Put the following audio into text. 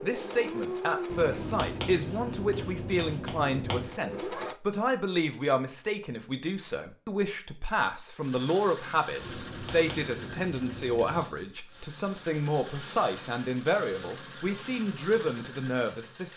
This statement, at first sight, is one to which we feel inclined to assent, but I believe we are mistaken if we do so. We wish to pass from the law of habit, stated as a tendency or average, to something more precise and invariable. We seem driven to the nervous system.